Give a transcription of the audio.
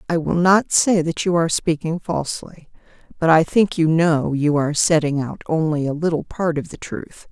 I will not say that you are speaking falsely, but I think you know you are setting out only a little part of the truth.